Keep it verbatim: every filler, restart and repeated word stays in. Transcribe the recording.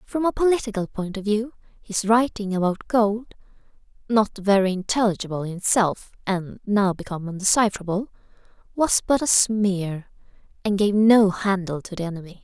From a political point of view, his writing about gold, not very intelligible in itself and now become undecipherable, was but a smear, and gave no handle to the enemy.